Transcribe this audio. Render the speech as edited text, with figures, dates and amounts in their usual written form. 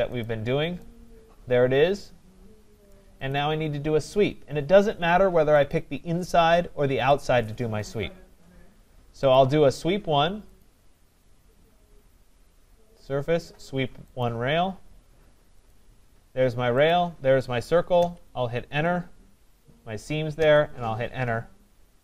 that we've been doing. There it is. And now I need to do a sweep. And it doesn't matter whether I pick the inside or the outside to do my sweep. So I'll do a sweep 1, surface, sweep 1 rail. There's my rail, there's my circle. I'll hit enter, my seam's there, and I'll hit enter.